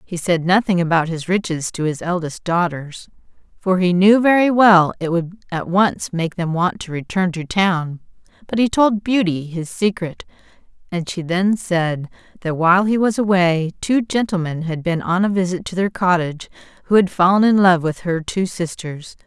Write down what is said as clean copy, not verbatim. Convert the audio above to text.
He said nothing about his riches to his eldest daughters, for he knew very well it would at once make them want to return to town. But he told Beauty his secret, and she then said that while he was away, 2 gentlemen had been on a visit to their cottage who had fallen in love with her 2 sisters.